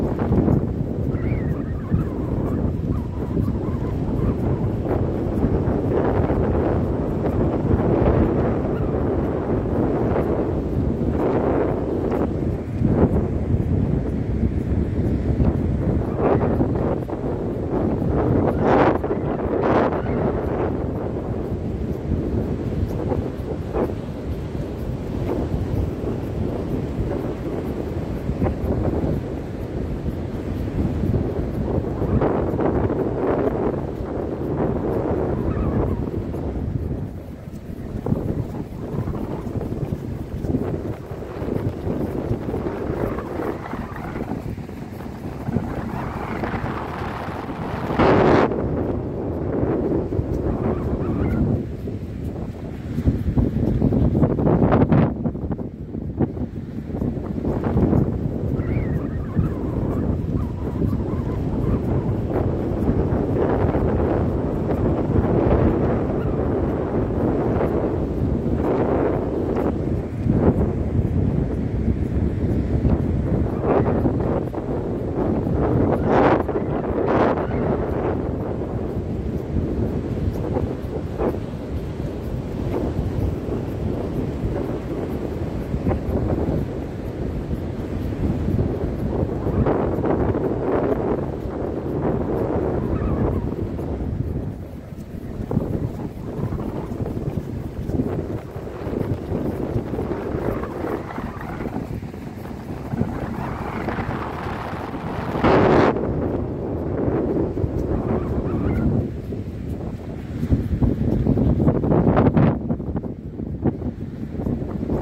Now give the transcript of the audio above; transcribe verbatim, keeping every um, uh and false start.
(no speech)